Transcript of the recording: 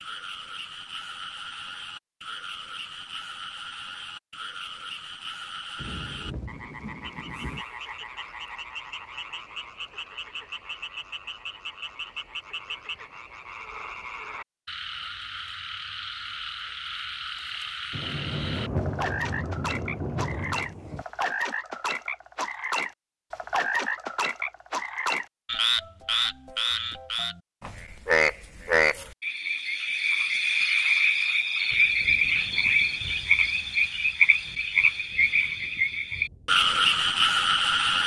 (no speech)